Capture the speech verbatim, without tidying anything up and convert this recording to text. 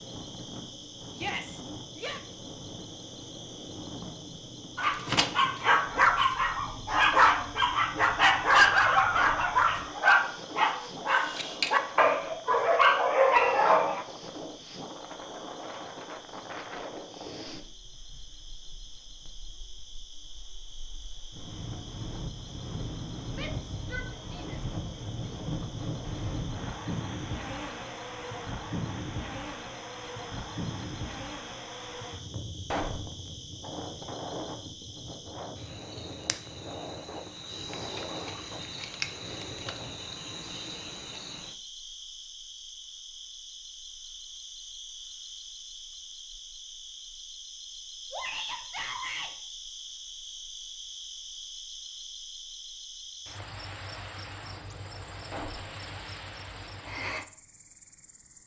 Yes! Yes!